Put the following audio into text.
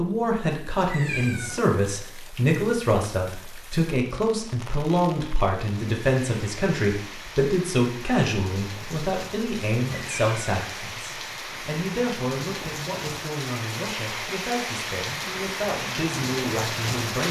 The war had caught him in service. Nicholas Rostov took a close and prolonged part in the defense of his country, but did so casually, without any aim at self-sacrifice. And he therefore looked at what was going on in Russia without despair and without busily racking his brain.